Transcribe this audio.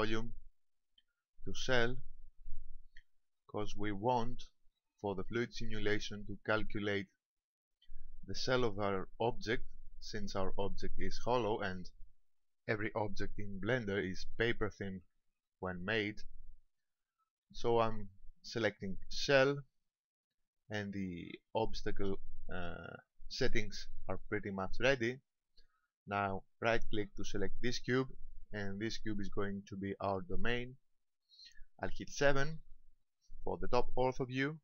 volume to sell, because we want for the fluid simulation to calculate the cell of our object, since our object is hollow and every object in Blender is paper thin when made. So I'm selecting cell, and the obstacle settings are pretty much ready. Now right click to select this cube, and this cube is going to be our domain. I'll hit 7 for the top ortho view,